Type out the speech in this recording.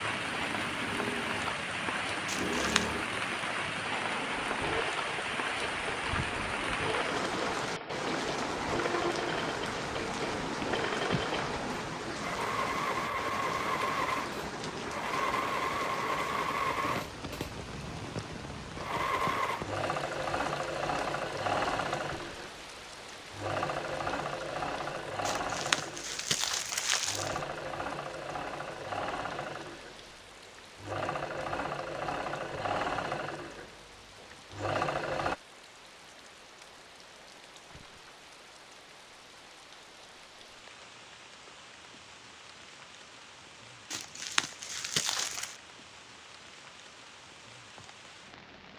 (no speech)